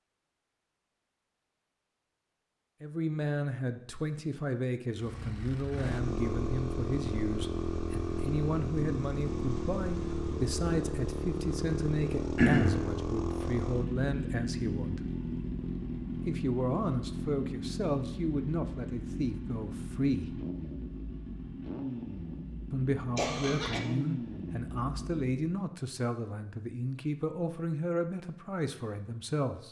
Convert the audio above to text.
Every man had 25 acres of communal land given him for his use, and anyone who had money could buy, besides at 50 cents an acre, as much good freehold land as he wanted. If you were honest folk yourselves, you would not let a thief go free. On behalf of their commune, and asked the lady not to sell the land to the innkeeper, offering her a better price for it themselves.